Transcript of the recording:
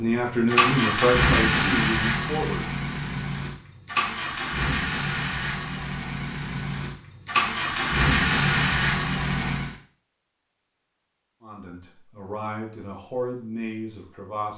In the afternoon, the front side is moving forward. Arrived in a horrid maze of crevasses.